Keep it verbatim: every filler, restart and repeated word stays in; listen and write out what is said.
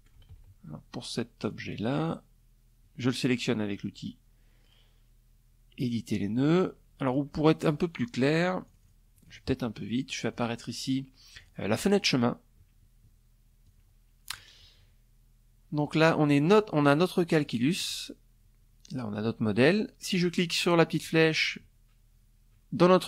Alors pour cet objet-là, je le sélectionne avec l'outil éditer les nœuds. Alors pour être un peu plus clair, je vais peut-être un peu vite, je fais apparaître ici euh, la fenêtre chemin. Donc là on, est notre, on a notre calculus, là on a notre modèle. Si je clique sur la petite flèche dans notre